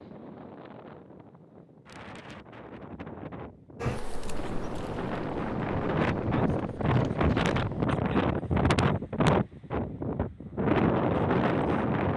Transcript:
(no speech)